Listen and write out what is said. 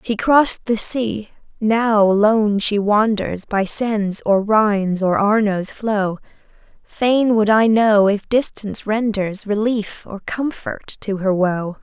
He crossed the sea. Now alone she wanders by Seines or Rhines or Arno's flow. Fain would I know if distance renders relief or comfort to her woe.